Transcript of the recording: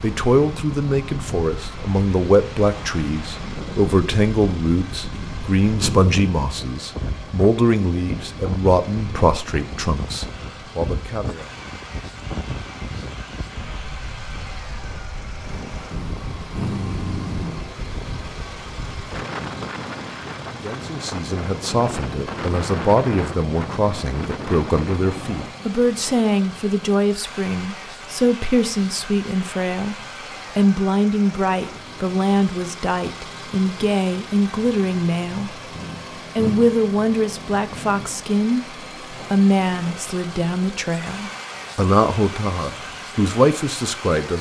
They toiled through the naked forest, among the wet black trees, over tangled roots, green spongy mosses, moldering leaves, and rotten prostrate trunks, while the cataract... Dancing season had softened it, and as a body of them were crossing, it broke under their feet. A bird sang for the joy of spring, so piercing sweet and frail, and blinding bright the land was dight in gay and glittering mail. And with a wondrous black fox skin, a man slid down the trail. Anahotah, whose life is described as